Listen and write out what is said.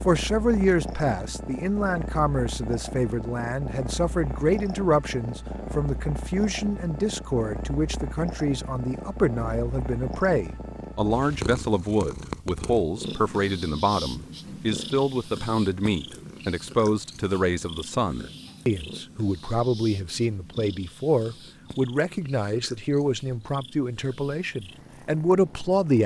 For several years past, the inland commerce of this favored land had suffered great interruptions from the confusion and discord to which the countries on the Upper Nile have been a prey. A large vessel of wood, with holes perforated in the bottom, is filled with the pounded meat and exposed to the rays of the sun. Who would probably have seen the play before would recognize that here was an impromptu interpolation and would applaud the